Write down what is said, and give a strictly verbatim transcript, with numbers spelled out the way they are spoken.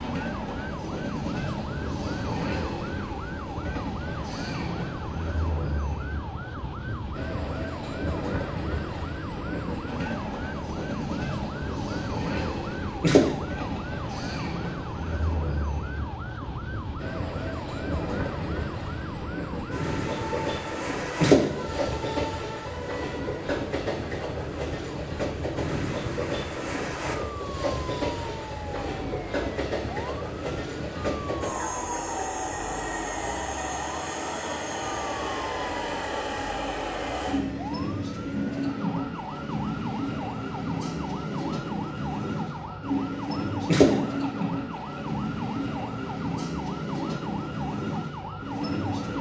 (no speech)